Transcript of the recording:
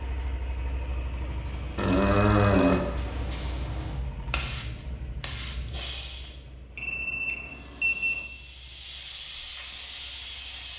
(no speech)